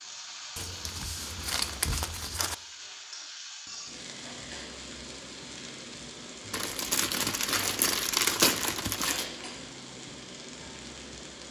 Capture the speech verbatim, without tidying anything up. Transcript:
(no speech)